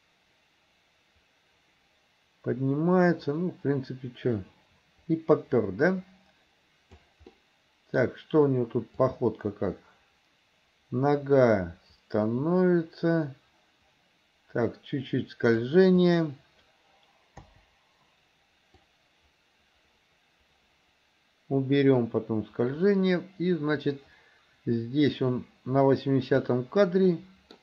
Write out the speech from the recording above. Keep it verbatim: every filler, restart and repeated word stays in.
Поднимается, ну, в принципе, что, и попер, да? Так, что у него тут походка как? Нога становится. Так, чуть-чуть скольжение. Уберем потом скольжение. И, значит, здесь он на восьмидесятом кадре